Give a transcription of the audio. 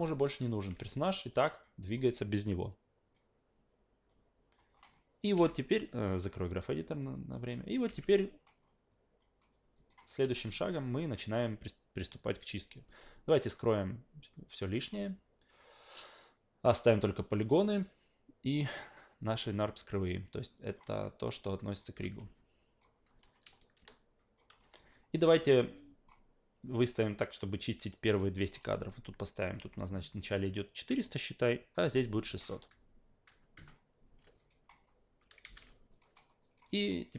уже больше не нужен. Персонаж и так двигается без него. И вот теперь, закрою граф-эдитор на время. И вот теперь следующим шагом мы начинаем приступать к чистке. Давайте скроем все лишнее. Оставим только полигоны и наши NURBS-кривые. То есть это то, что относится к ригу. И давайте выставим так, чтобы чистить первые 200 кадров. Вот тут поставим. Тут у нас, значит, вначале идет 400, считай, а здесь будет 600. И